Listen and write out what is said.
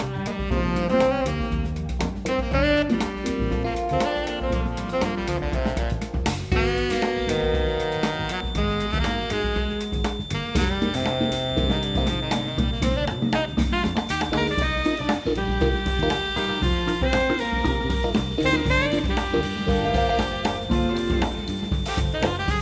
(no speech)